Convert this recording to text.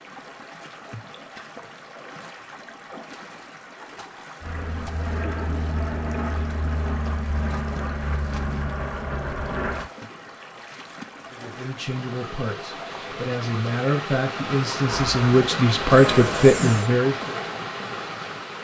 Interchangeable parts, but as a matter of fact the instances in which these parts would fit were very few.